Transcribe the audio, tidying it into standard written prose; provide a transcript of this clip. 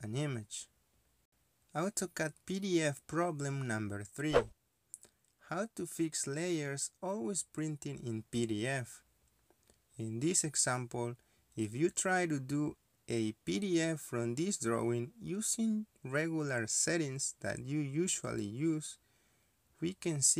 an image. AutoCAD PDF problem number 3. How to fix layers always printing in PDF. In this example, if you try to do a PDF from this drawing using regular settings that you usually use, we can see